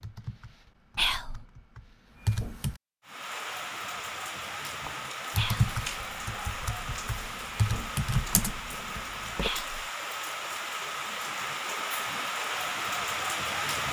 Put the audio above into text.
(no speech)